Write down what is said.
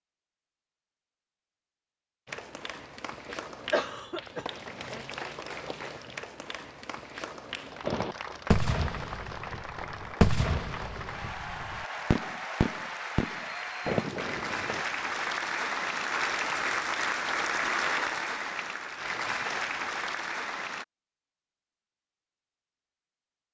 (no speech)